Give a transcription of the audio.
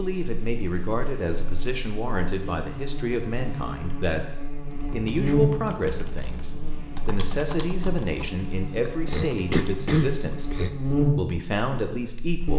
believe it may be regarded as a position warranted by the history of mankind that, in the usual progress of things, the necessities of a nation in every stage of its existence will be found at least equal